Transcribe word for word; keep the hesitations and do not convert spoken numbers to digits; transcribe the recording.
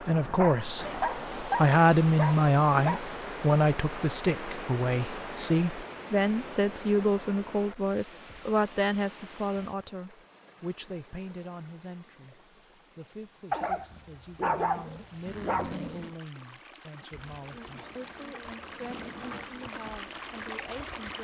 And of course I had him in my eye when I took the stick away, see?" "Then," said Theodulf in a cold voice, "what then has befallen Otto?" "Which they painted on his entry, the fifth or sixth as you go down Middle Temple Lane," answered Malison. "Oh, two and twenty feet he hath, and the eighteenth